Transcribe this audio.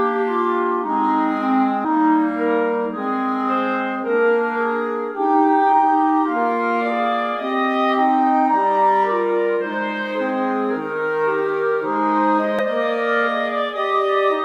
(no speech)